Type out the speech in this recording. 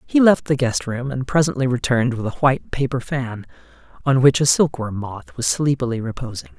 He left the guest room and presently returned with a white paper fan, on which a silkworm moth was sleepily reposing.